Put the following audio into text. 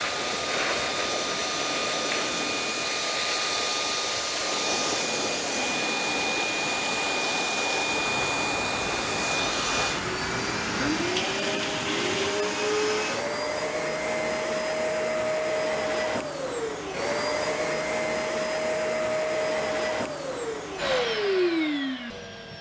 (no speech)